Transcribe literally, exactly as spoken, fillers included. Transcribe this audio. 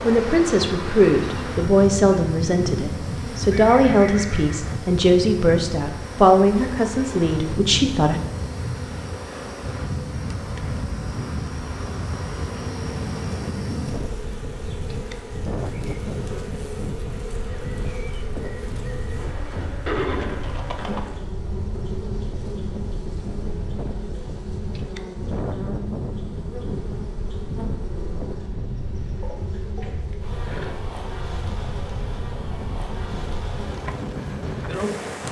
When the princess reproved, the boy seldom resented it, so Dolly held his peace and Josie burst out, following her cousin's lead, which she thought